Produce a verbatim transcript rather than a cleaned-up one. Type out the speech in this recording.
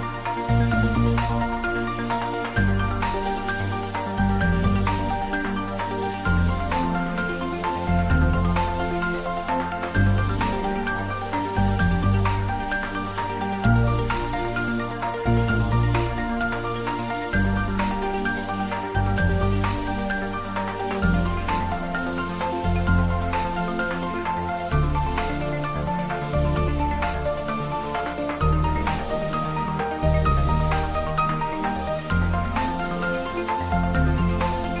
(no speech)